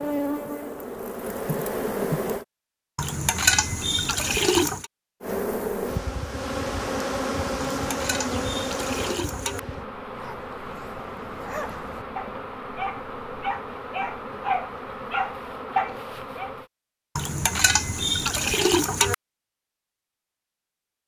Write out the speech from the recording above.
(no speech)